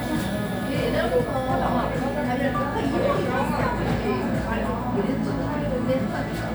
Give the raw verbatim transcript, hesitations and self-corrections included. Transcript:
(no speech)